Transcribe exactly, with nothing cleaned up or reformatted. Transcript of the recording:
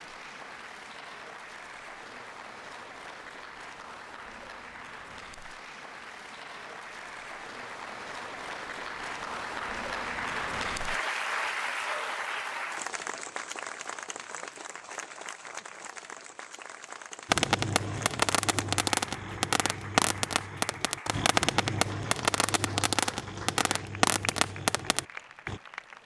(no speech)